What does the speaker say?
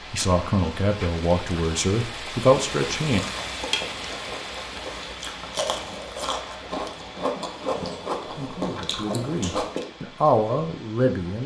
He saw Colonel Cattail walk towards her with outstretched hand. Our Libyan